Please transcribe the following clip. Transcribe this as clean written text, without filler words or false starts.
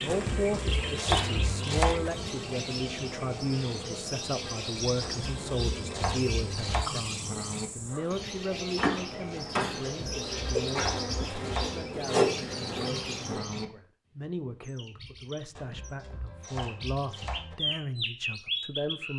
All-4 is the city's small elected revolutionary tribunals were set up by the workers and soldiers to deal with petty crime. The Military Revolutionary Committee brings the Many were killed, but the rest dashed backward and forward, laughing, daring each other. To them from